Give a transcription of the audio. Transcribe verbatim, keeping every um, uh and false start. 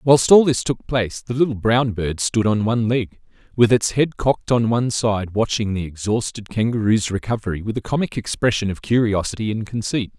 Whilst all this took place, the little brown bird stood on one leg, with its head cocked on one side, watching the exhausted kangaroo's recovery with a comic expression of curiosity and conceit.